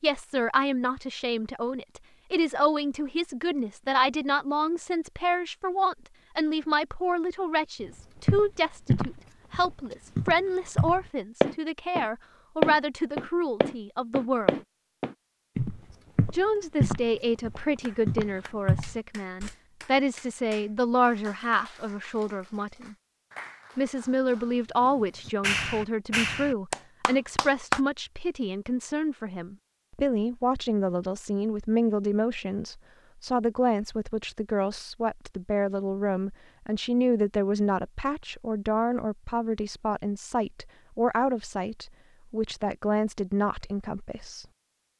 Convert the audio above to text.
Yes, sir, I am not ashamed to own it. It is owing to his goodness that I did not long since perish for want, and leave my poor little wretches, too destitute, helpless, friendless orphans, to the care, or rather to the cruelty, of the world. Jones this day ate a pretty good dinner for a sick man, that is to say, the larger half of a shoulder of mutton. Mrs. Miller believed all which Jones told her to be true, and expressed much pity and concern for him. Billy, watching the little scene with mingled emotions, saw the glance with which the girl swept the bare little room, and she knew that there was not a patch or darn or poverty spot in sight or out of sight which that glance did not encompass.